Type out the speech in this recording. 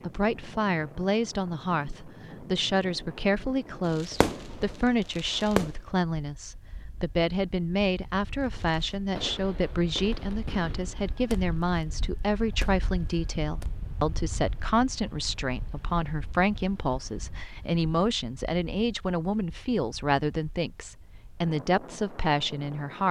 A bright fire blazed on the hearth. The shutters were carefully closed. The furniture shone with cleanliness. The bed had been made after a fashion that showed that Brigitte and the Countess had given their minds to every trifling detail, to set constant restraint upon her frank impulses and emotions at an age when a woman feels rather than thinks, and the depths of passion in her heart